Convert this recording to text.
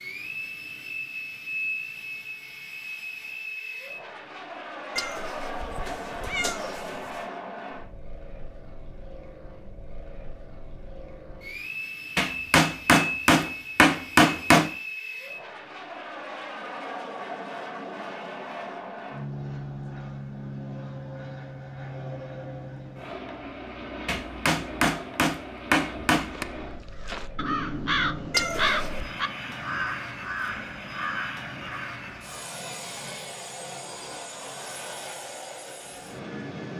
(no speech)